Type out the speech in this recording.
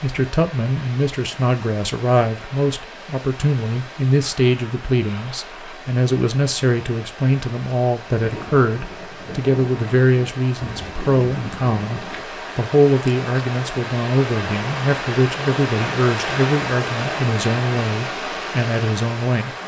Mr. Tupman and Mr. Snodgrass arrived most opportunely in this stage of the pleadings, and as it was necessary to explain to them all that had occurred, together with the various reasons pro and con, the whole of the arguments were gone over again, after which everybody urged every argument in his own way and at his own length.